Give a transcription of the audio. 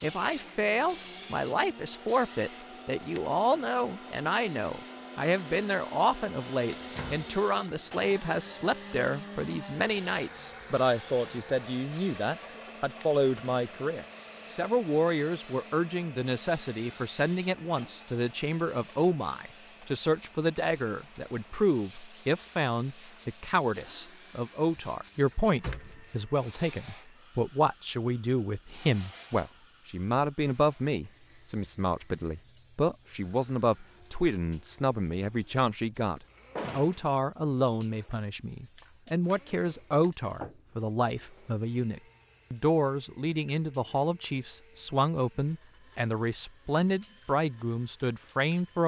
If I fail, my life is forfeit. That you all know, and I know. I have been there often of late, and Turan the slave has slept there for these many nights. But I thought you said you knew that, had followed my career. Several warriors were urging the necessity for sending at once to the chamber of Omai to search for the dagger that would prove, if found, the cowardice of Otar. Your point is well taken, but what shall we do with him? Well, she might have been above me, said Mrs. March bitterly, but she wasn't above tweeting and snubbing me every chance she got. Otar alone may punish me, and what cares Otar for the life of a eunuch? Doors leading into the Hall of Chiefs swung open, and the resplendent bridegroom stood framed for